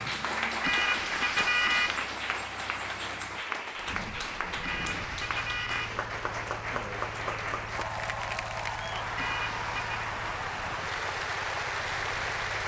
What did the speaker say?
(no speech)